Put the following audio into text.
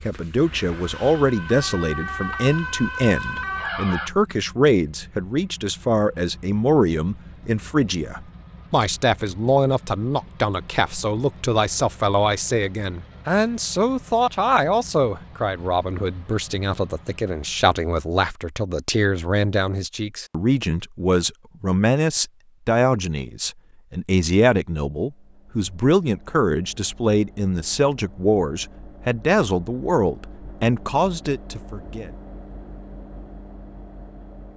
Cappadocia was already desolated from end to end, and the Turkish raids had reached as far as Amorium in Phrygia. "My staff is long enough to knock down a calf, so look to thyself, fellow, I say again." "And so thought I also," cried Robin Hood, bursting out of the thicket and shouting with laughter till the tears ran down his cheeks. The regent was Romanus Diogenes, an Asiatic noble, whose brilliant courage displayed in the Seljuk Wars had dazzled the world and caused it to forget